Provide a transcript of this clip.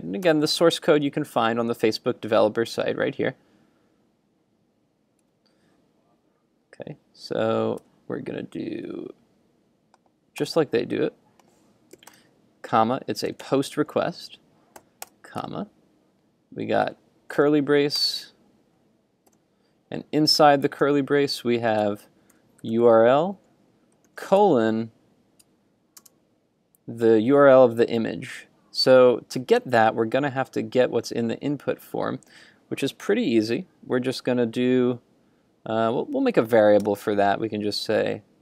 And again, the source code you can find on the Facebook developer site right here. Okay, so we're going to do just like they do it, comma, it's a post request, comma, we got curly brace, and inside the curly brace we have URL, colon, the URL of the image. So to get that, we're going to have to get what's in the input form, which is pretty easy. We're just going to do, we'll make a variable for that. We can just say